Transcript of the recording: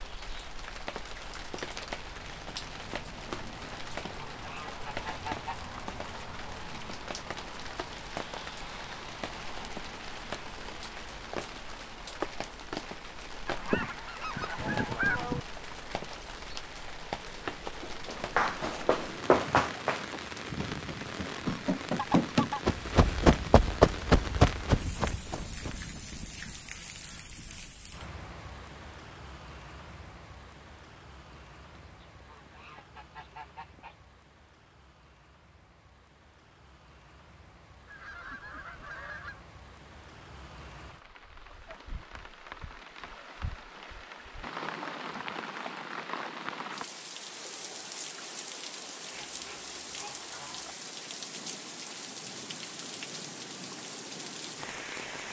(no speech)